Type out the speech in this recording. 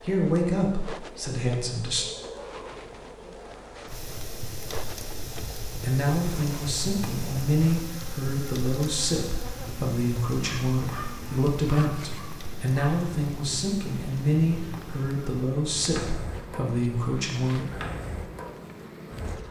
"Here, wake up," said Hansen. And now the thing was simple. Minnie heard the low sip of the encroaching water. He looked about. And now the thing was sinking, and Minnie heard the low sip of the encroaching water.